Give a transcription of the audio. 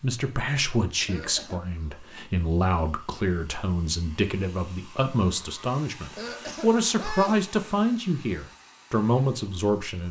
"Mr. Bashwood!" she exclaimed, in loud, clear tones indicative of the utmost astonishment. "What a surprise to find you here!" After a moment's absorption